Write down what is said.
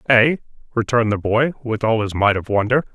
A. Returned the boy with all his might of wonder.